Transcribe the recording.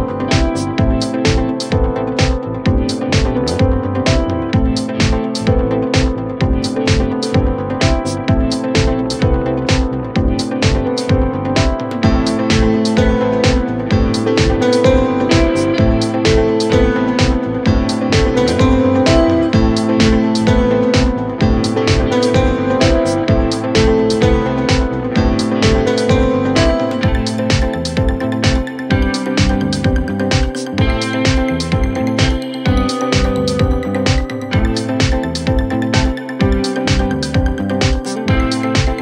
(no speech)